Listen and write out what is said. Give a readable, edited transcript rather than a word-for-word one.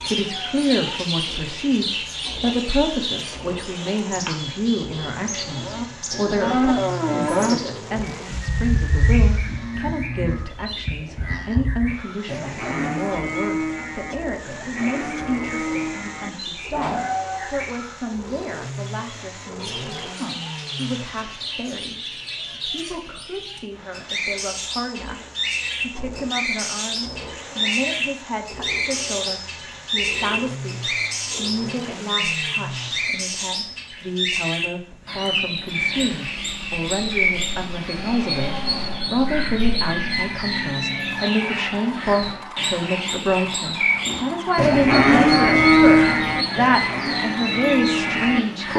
It is clear from what's received that the purposes which we may have in view in our actions, or their effects regarded as ends and springs of the will, cannot give to actions any unconditional and moral worth. But Eric was most interested in the empty stall, for it was from there the laughter seemed to come. She was half fairy. People could see her if they looked hard enough. She picked him up in her arms, and the minute his head touched her shoulder, he was sound asleep. The music at last hushed in his head. These, however, far from confusing or rendering it unrecognizable, rather bring it out by contrast and make it shine forth so much the brighter. That is why they did not like her at first. That and her very strange